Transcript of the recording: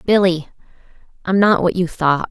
Billy, I'm not what you thought.